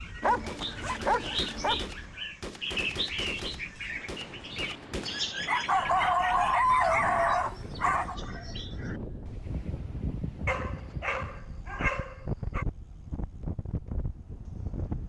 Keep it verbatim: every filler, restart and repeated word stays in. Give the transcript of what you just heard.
(no speech)